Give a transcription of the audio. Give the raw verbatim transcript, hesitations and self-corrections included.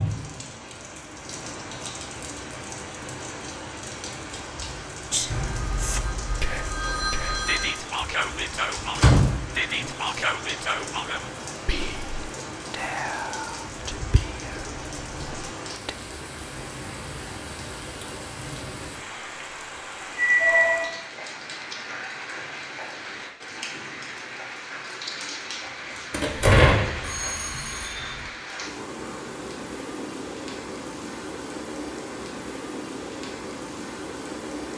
(no speech)